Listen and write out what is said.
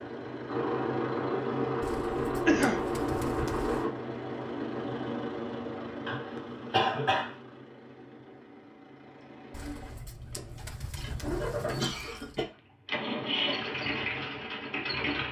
(no speech)